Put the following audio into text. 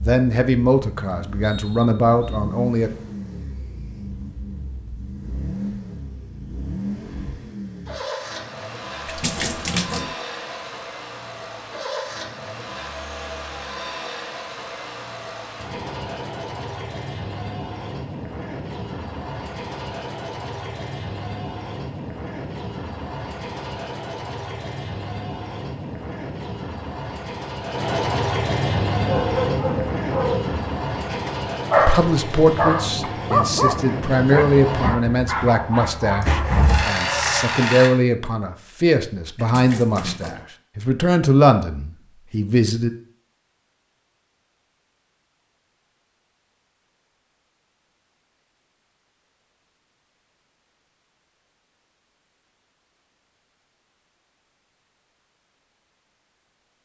Then heavy motor cars began to run about on only a published portraits insisted primarily upon an immense black mustache and secondarily upon a fierceness behind the mustache. His return to London, he visited